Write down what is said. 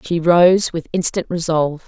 She rose with instant resolve.